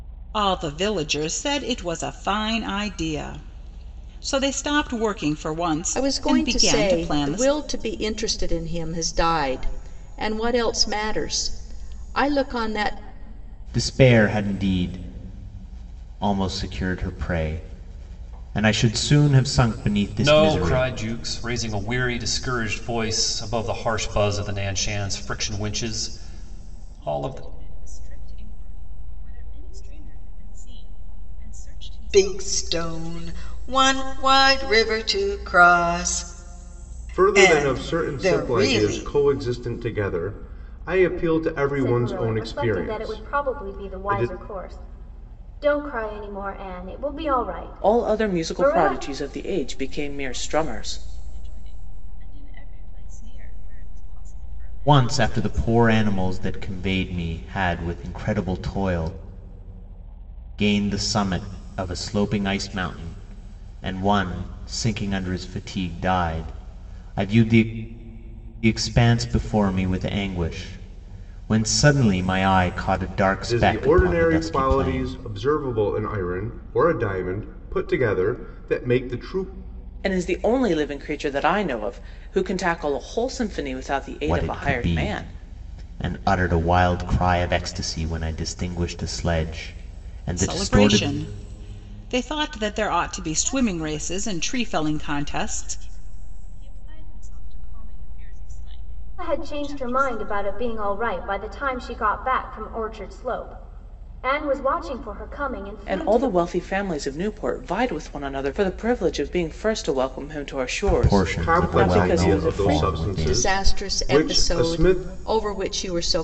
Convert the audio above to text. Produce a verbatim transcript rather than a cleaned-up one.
All the villagers said it was a fine idea. So they stopped working for once and began to plan. I was going to say, the will to be interested in him has died, and what else matters? I look on that... Despair had indeed almost secured her prey, and I should soon have sunk beneath this no, misery. No, cried Jukes, raising a weary, discouraged voice above the harsh buzz of the Nan Shan's friction winches. All of the... Big stone, one wide river to cross. Further and than of certain simple really... ideas coexistent together, I appeal to everyone's own experience. That it would probably be the wiser course. Don't cry anymore, Anne. It will be all right. All other musical Hurrah. prodigies of the age became mere strummers. Once, after the poor animals that conveyed me had, with incredible toil, gained the summit of a sloping ice mountain, and one, sinking under his fatigue, died, I viewed the, the expanse before me with anguish, when suddenly my eye caught a dark speck upon the ordinary qualities plain. observable in iron or a diamond put together that make the true... And is the only living creature that I know of who can tackle a whole symphony without the aid what of a hired be, man. And uttered a wild cry of ecstasy when I distinguished a sledge, and the Celebration. distorted... They thought that there ought to be swimming races and tree-felling contests. I had changed her mind about it being all right by the time she got back from Orchard Slope. Anne was watching for her coming and... And all the wealthy families of Newport vied with one another for the privilege of being first to welcome him to our shores. Not because he was a freak, disastrous episode over which you were so